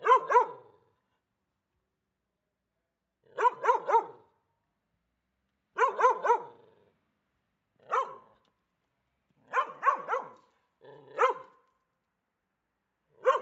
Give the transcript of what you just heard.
(no speech)